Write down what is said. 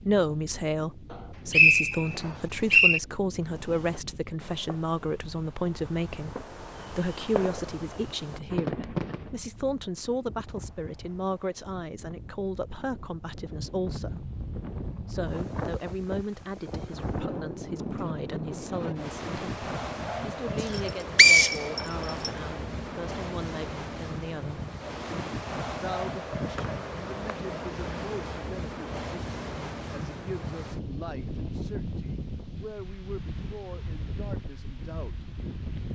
"No, Miss Hale," said Mrs. Thornton, her truthfulness causing her to arrest the confession Margaret was on the point of making, though her curiosity was itching to hear it. Mrs. Thornton saw the battle spirit in Margaret's eyes, and it called up her combativeness also. So, though every moment added to his repugnance, his pride, and his sullenness, he stood leaning against the dead wall hour after hour, first on one leg, then on the other. Now the Christian religion is a most beneficial system, as it gives us light and certainty where we were before in darkness and doubt.